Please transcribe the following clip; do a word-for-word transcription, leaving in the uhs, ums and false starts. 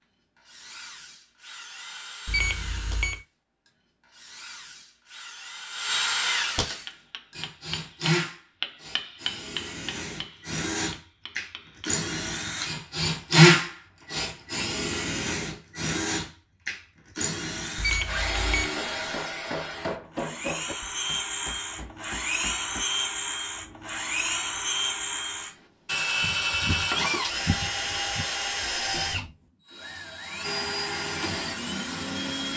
(no speech)